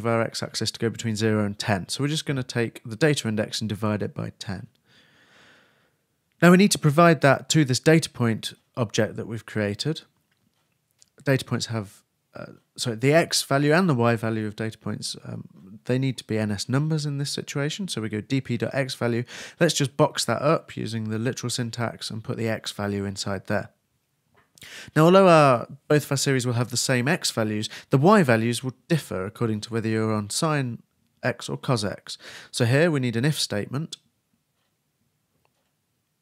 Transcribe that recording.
our x-axis to go between 0 and 10. So we're just going to take the data index and divide it by 10. Now we need to provide that to this data point object that we've created. Data points have, the x value and the y value of data points, they need to be NS numbers in this situation. So we go dp.xValue. Let's just box that up using the literal syntax and put the x value inside there. Now, although both of our series will have the same x values, the y values will differ according to whether you're on sin x or cos x. So here we need an if statement.